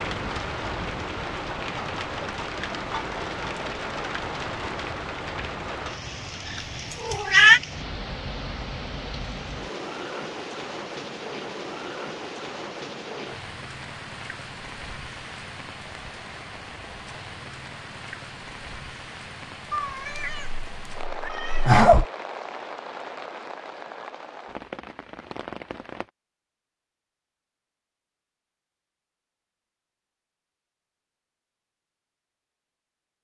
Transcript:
(no speech)